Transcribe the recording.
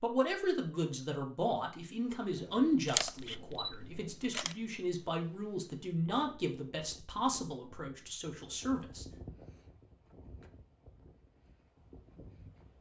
But whatever the goods that are bought, if income is unjustly acquired, if its distribution is by rules that do not give the best possible approach to social service,